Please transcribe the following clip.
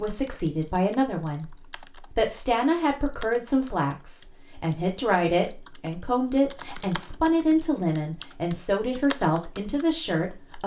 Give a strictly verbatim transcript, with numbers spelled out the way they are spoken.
was succeeded by another one, that Stana had procured some flax, and had dried it, and combed it, and spun it into linen, and sewed it herself into the shirt